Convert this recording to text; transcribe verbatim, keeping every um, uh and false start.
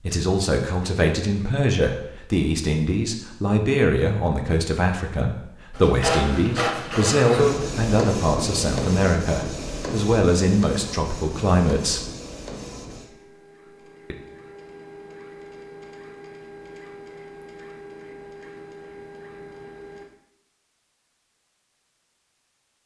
It is also cultivated in Persia, the East Indies, Liberia on the coast of Africa, the West Indies, Brazil and other parts of South America, as well as in most tropical climates.